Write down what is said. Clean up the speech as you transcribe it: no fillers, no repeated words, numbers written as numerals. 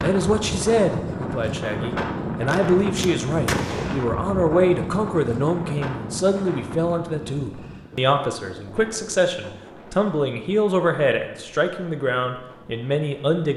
That is what she said, replied Shaggy, and I believe she is right. We were on our way to conquer the Gnome King, and suddenly we fell into that tube. The officers, in quick succession, tumbling heels over head and striking the ground in many undignified